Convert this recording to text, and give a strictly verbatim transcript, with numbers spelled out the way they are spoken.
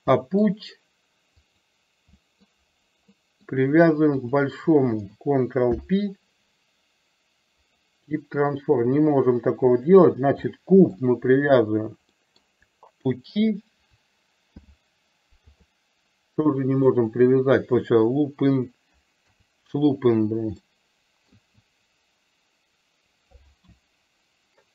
а путь привязываем к большому. контрол-пи. Тип transform. Не можем такого делать. Значит, куб мы привязываем к пути. Тоже не можем привязать. То есть looping, looping,